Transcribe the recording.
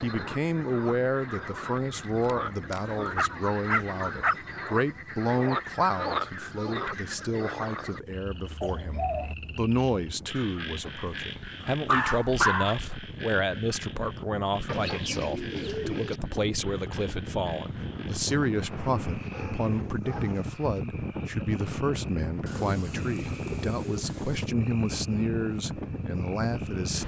He became aware that the furnace roar of the battle was growing louder. Great blown clouds had floated to the still heights of air before him. The noise, too, was approaching. Haven't we troubles enough? Whereat Mr. Parker went off by himself to look at the place where the cliff had fallen. The serious prophet, upon predicting a flood, should be the first man to climb a tree. Doubtless question him with sneers and laugh at his